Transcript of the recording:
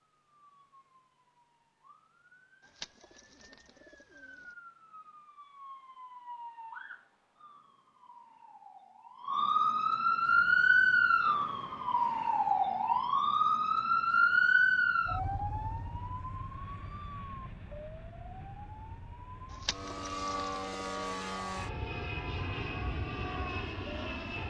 (no speech)